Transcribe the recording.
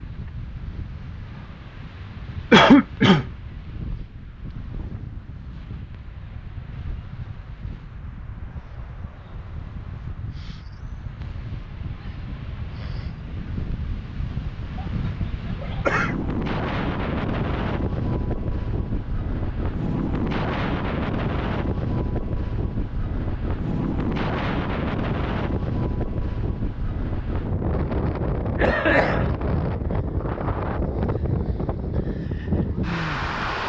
(no speech)